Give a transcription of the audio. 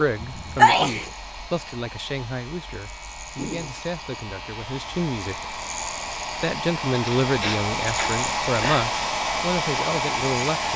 Frigg, from the east, blustered like a Shanghai rooster, and began to sass the conductor with his chin music. That gentleman delivered the young aspirant, for a muss, one of his elegant little lectures.